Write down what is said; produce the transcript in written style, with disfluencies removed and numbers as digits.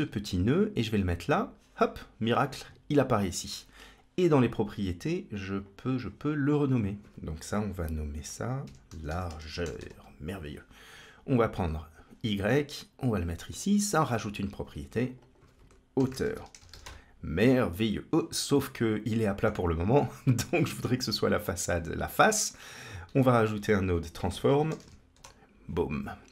ce petit nœud et je vais le mettre là. Hop, miracle, il apparaît ici. Et dans les propriétés, je peux le renommer. Donc ça, on va nommer ça largeur. Merveilleux. On va prendre Y, on va le mettre ici. Ça rajoute une propriété hauteur. Merveilleux. Oh, sauf qu'il est à plat pour le moment, donc je voudrais que ce soit la façade, la face. On va rajouter un node transform. Boum.